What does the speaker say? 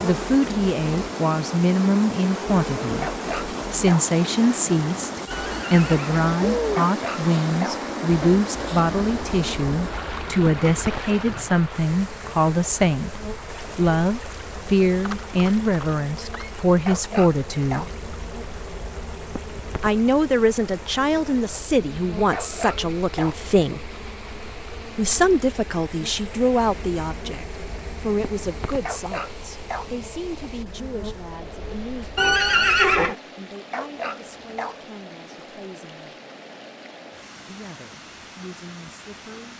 The food he ate was minimum in quantity. Sensation ceased, and the dry, hot winds reduced bodily tissue to a desiccated something called a saint, loved, feared, and reverenced for his fortitude. I know there isn't a child in the city who wants such a looking thing. With some difficulty she drew out the object, for it was of good size. They seemed to be Jewish lads of the newspaper, and they eyed the display of candles appraisingly. The other, using his slippery,